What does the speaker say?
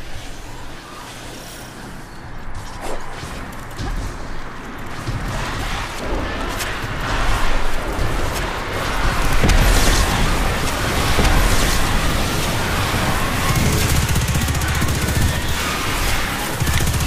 (no speech)